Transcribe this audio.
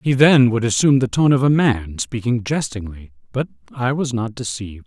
He then would assume the tone of a man speaking jestingly, but I was not deceived.